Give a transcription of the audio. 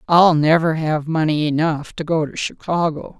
I'll never have money enough to go to Chicago.